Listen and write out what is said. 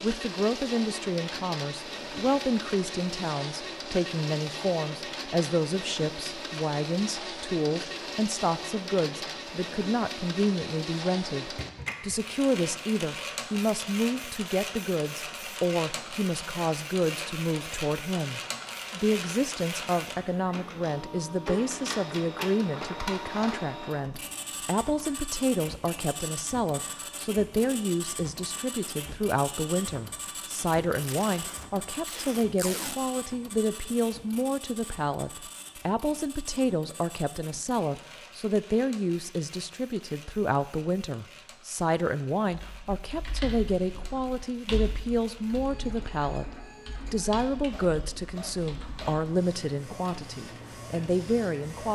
With the growth of industry and commerce, wealth increased in towns, taking many forms, as those of ships, wagons, tools, and stocks of goods that could not conveniently be rented. To secure this either, he must move to get the goods, or he must cause goods to move toward him. The existence of economic rent is the basis of the agreement to pay contract rent. Apples and potatoes are kept in a cellar so that their use is distributed throughout the winter. Cider and wine are kept till they get a quality that appeals more to the palate. Apples and potatoes are kept in a cellar so that their use is distributed throughout the winter. Cider and wine are kept till they get a quality that appeals more to the palate. Desirable goods to consume are limited in quantity, and they vary in quality.